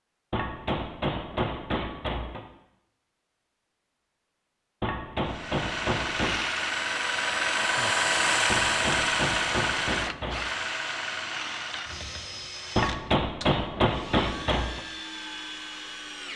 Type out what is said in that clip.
(no speech)